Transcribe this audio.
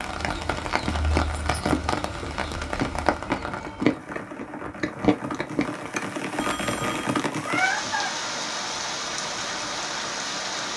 (no speech)